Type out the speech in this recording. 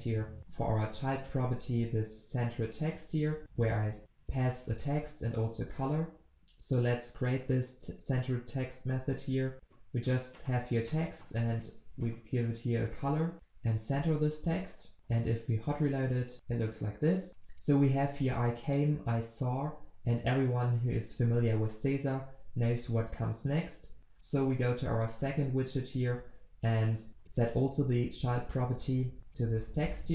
here. For our child property, this central text here, where I pass a text and also color. So let's create this central text method here. We just have here text and we give it here a color and center this text. And if we hot reload it, it looks like this. So we have here I came, I saw, and everyone who is familiar with Stesa knows what comes next. So we go to our second widget here and set also the child property to this text here.